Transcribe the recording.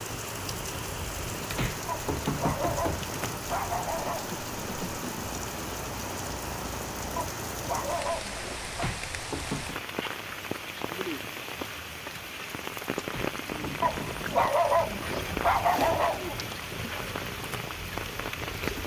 (no speech)